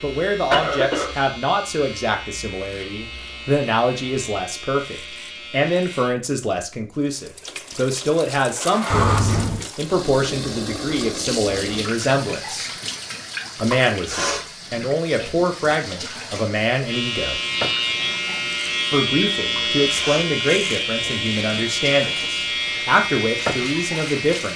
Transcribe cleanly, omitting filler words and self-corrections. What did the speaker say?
But where the objects have not so exact a similarity, the analogy is less perfect, and the inference is less conclusive, though still it has some force in proportion to the degree of similarity and resemblance. A man was here, and only a poor fragment of a man and ego. For briefly, to explain the great difference in human understandings, after which the reason of the difference